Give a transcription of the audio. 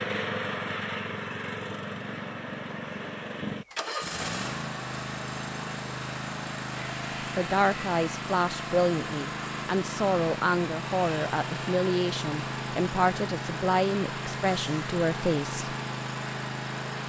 Her dark eyes flashed brilliantly, and sorrow, anger, horror at the humiliation imparted a sublime expression to her face.